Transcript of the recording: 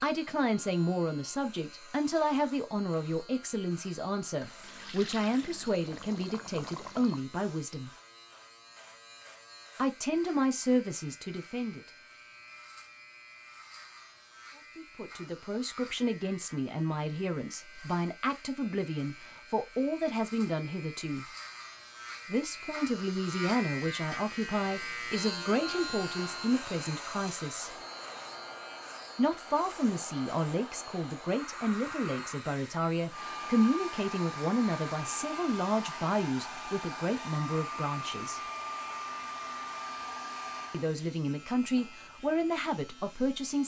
I decline saying more on the subject until I have the honour of Your Excellency's answer, which I am persuaded can be dictated only by wisdom. I tender my services to defend it. Be put to the proscription against me and my adherents by an act of oblivion for all that has been done hitherto. This point of Louisiana which I occupy is of great importance in the present crisis. Not far from the sea are lakes called the Great and Little Lakes of Barataria, communicating with one another by several large bayous with a great number of branches. Those living in the country were in the habit of purchasing